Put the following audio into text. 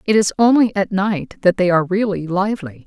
It is only at night that they are really lively.